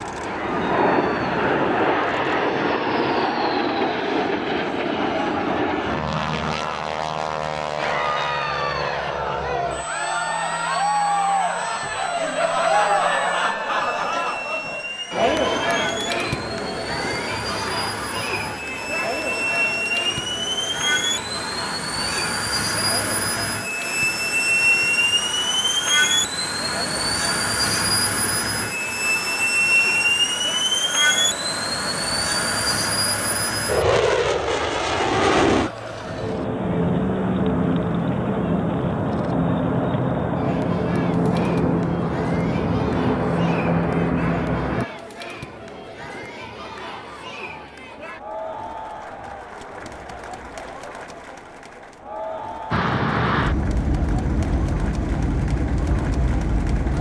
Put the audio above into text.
(no speech)